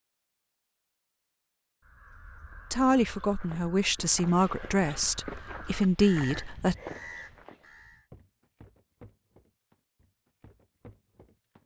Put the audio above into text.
Entirely forgotten her wish to see Margaret dressed, if indeed that